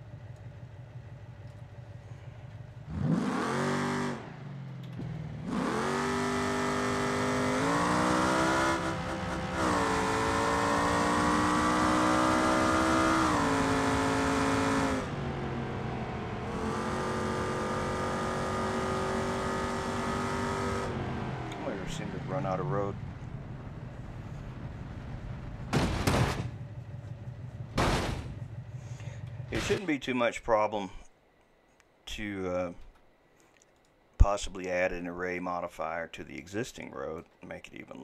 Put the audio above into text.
Seem to run out of road. It shouldn't be too much problem to possibly add an array modifier to the existing road and make it even